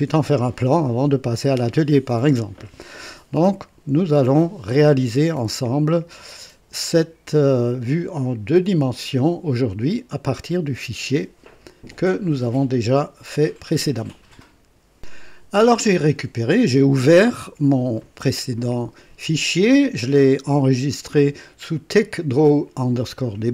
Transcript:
Puis en faire un plan avant de passer à l'atelier par exemple. Donc nous allons réaliser ensemble cette vue en 2 dimensions aujourd'hui à partir du fichier que nous avons déjà fait précédemment. Alors j'ai ouvert mon précédent fichier, je l'ai enregistré sous techdraw_db